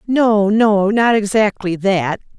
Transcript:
No, not exactly that.